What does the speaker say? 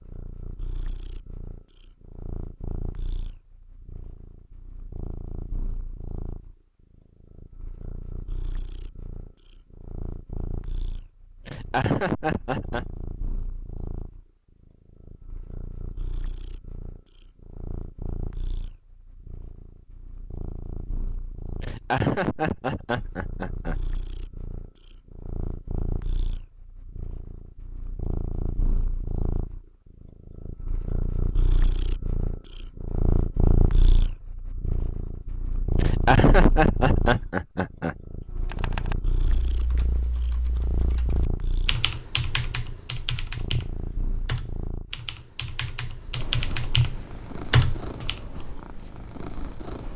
(no speech)